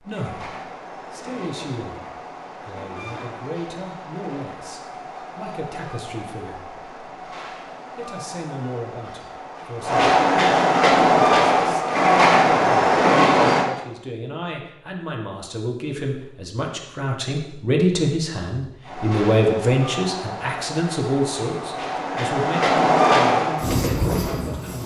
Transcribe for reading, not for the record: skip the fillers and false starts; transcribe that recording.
No, stay as you are, neither greater nor less, like a tapestry figure. Let us say no more about it, for what he is doing, and I and my master will give him as much grouting ready to his hand, in the way of adventures and accidents of all sorts, as will make him